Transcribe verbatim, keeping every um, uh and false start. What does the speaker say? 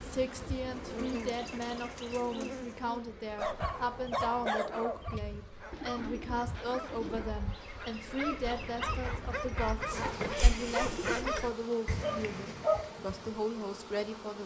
Sixty and three dead men of the Romans we counted there, up and down that oak glade, and we cast earth over them, and three dead despots of the Goths, and we left them for the wolves to deal with. Was the whole host ready for the